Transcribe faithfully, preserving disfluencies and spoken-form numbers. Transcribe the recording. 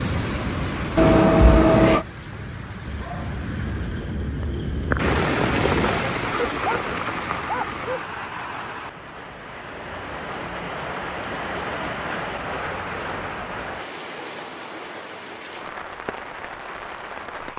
(no speech)